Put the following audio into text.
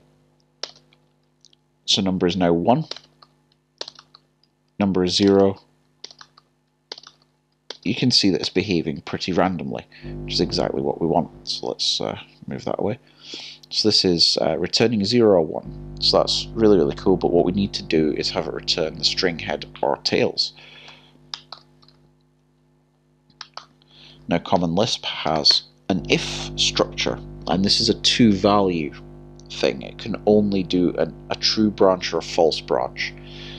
So number is now 1, number is 0. You can see that it's behaving pretty randomly, which is exactly what we want. So let's move that away. So this is returning 0 or 1. So that's really, really cool, but what we need to do is have it return the string head or tails. Now Common Lisp has an if structure, and this is a 2-value thing. It can only do a true branch or a false branch.